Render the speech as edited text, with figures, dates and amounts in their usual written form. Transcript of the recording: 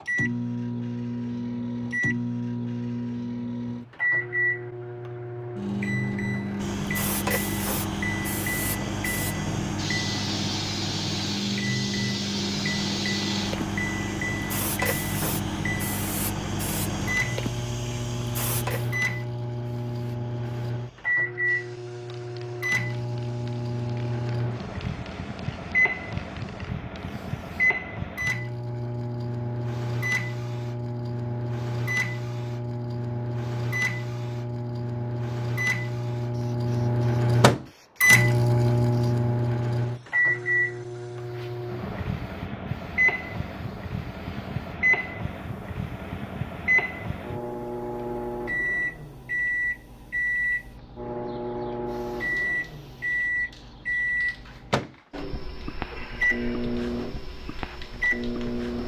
(no speech)